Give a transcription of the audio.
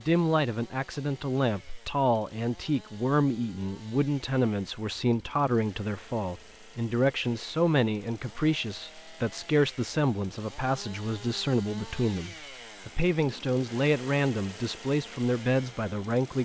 dim light of an accidental lamp, tall, antique, worm-eaten, wooden tenements were seen tottering to their fall, in directions so many and capricious that scarce the semblance of a passage was discernible between them. The paving stones lay at random, displaced from their beds by the rankly